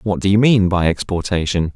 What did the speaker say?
What do you mean by exportation?